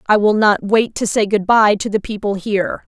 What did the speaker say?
I will not wait to say goodbye to the people here.